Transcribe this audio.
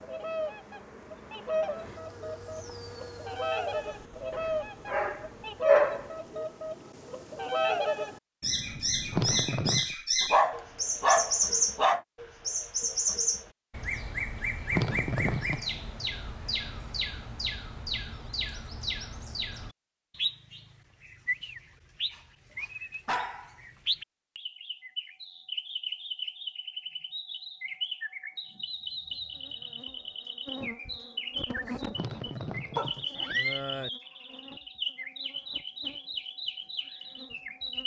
(no speech)